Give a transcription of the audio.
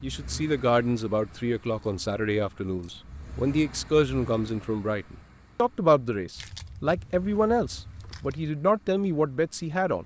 You should see the gardens about 3 o'clock on Saturday afternoons, when the excursion comes in from Brighton. Talked about the race, like everyone else, but he did not tell me what bets he had on.